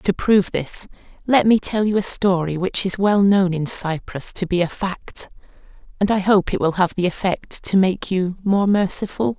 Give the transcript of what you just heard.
To prove this, let me tell you a story which is well known in Cyprus to be a fact, and I hope it will have the effect to make you more merciful.